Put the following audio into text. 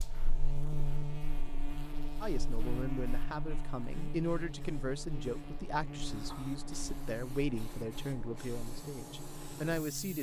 Pious noblemen were in the habit of coming in order to converse and joke with the actresses who used to sit there waiting for their turn to appear on the stage. When I was seated